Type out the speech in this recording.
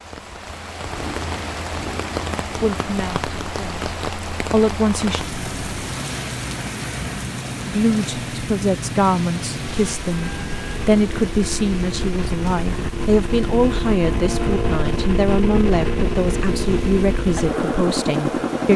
Wolfman. All at once he glued to Cosette's garments, kissed them. Then it could be seen that she was alive. They have been all hired this fortnight, and there are none left but those absolutely requisite for posting.